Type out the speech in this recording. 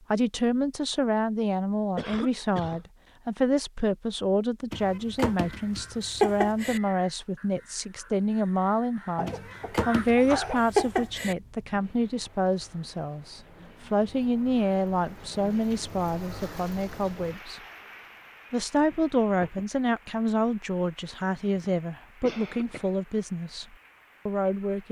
I determined to surround the animal on every side, and for this purpose ordered the judges and matrons to surround the morass with nets extending a mile in height, on various parts of which net the company disposed themselves, floating in the air like so many spiders upon their cobwebs. The stable door opens, and out comes old George as hearty as ever, but looking full of business. Road work